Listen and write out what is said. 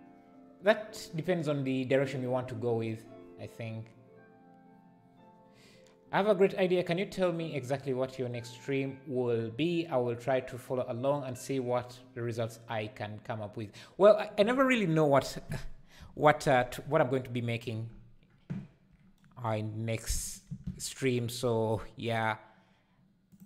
That depends on the direction you want to go with, I think. I have a great idea. Can you tell me exactly what your next stream will be? I will try to follow along and see what the results I can come up with. Well, I never really know what I'm going to be making our next stream. So yeah,